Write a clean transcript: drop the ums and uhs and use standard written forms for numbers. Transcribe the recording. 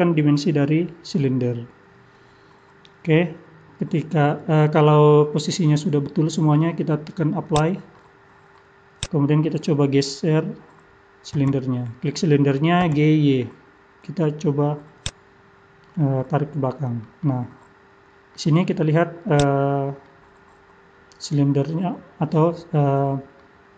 dimensi dari silinder. Oke, kalau posisinya sudah betul semuanya, kita tekan apply, kemudian kita coba geser silindernya, klik silindernya GY, kita coba tarik ke belakang. Nah, di sini kita lihat silindernya atau